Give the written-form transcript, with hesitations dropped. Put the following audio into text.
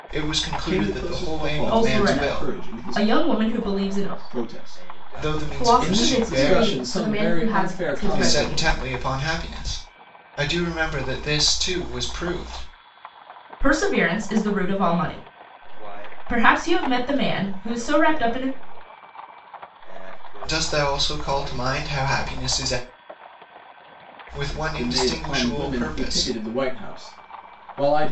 It was concluded that the whole aim of man's will, a young woman who believes in protest, though the means instinct there, is set intently upon happiness. I do remember that this, too, was proved. Perseverance is the root of all money. Perhaps you have met the man who is so wrapped up in it. Dost thou also call to mind how happiness is with one indistinguishable purpose? The White House. While I